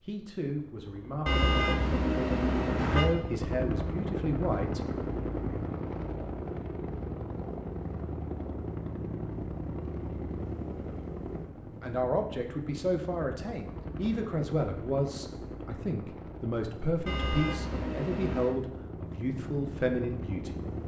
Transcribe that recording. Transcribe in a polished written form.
He too was a remarkable man, and though his hair was beautifully white, and our object would be so far attained. Eva Crasweller was, I think, the most perfect piece I ever beheld of youthful feminine beauty.